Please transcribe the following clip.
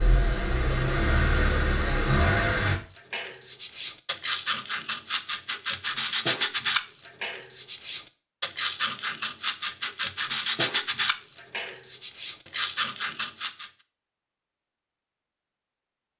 (no speech)